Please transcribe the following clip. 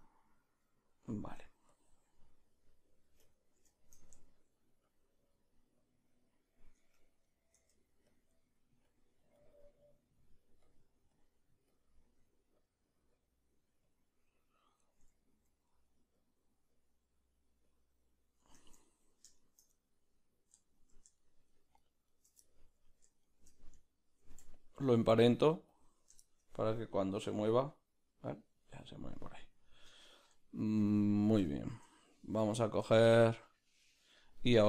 Vale. Lo emparento para que cuando se mueva, ¿vale? Ya se mueve por ahí. Muy bien. Vamos a coger y ahora